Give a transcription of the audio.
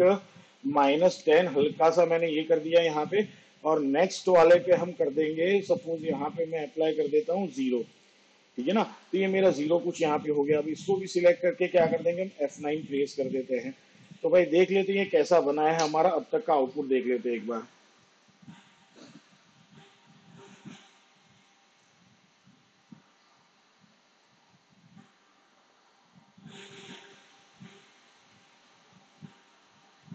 -10 हल्का सा मैंने ये कर दिया यहाँ पे, और नेक्स्ट वाले पे हम कर देंगे, सपोज यहाँ पे मैं अप्लाई कर देता हूँ 0, ठीक है ना। तो ये मेरा 0 कुछ यहाँ पे हो गया। अब इसको भी सिलेक्ट करके क्या कर देंगे, हम F9 प्रेस कर देते हैं। तो भाई देख लेते हैं ये कैसा बना है हमारा, अब तक का आउटपुट देख लेते हैं एक बार।